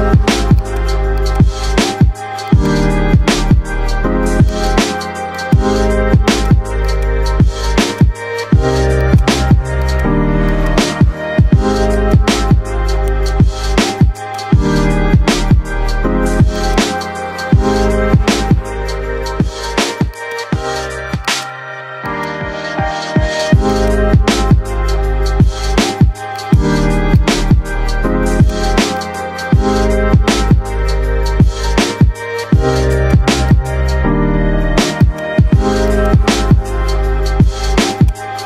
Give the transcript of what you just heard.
(no speech)